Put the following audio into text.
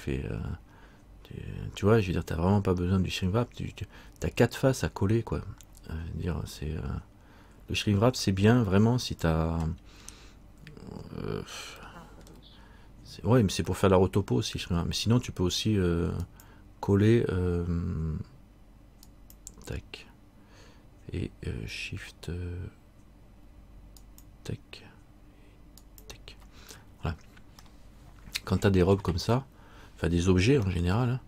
Tu vois, je veux dire, t'as vraiment pas besoin du shrink wrap. T'as 4 faces à coller, quoi. Le shrink wrap, c'est bien vraiment si t'as. Ouais, mais c'est pour faire la rotopo aussi, shrink wrap. Mais sinon, tu peux aussi coller. Tac. Et shift. Tac. Tac. Voilà. Quand t'as des robes comme ça, enfin des objets en général. Hein,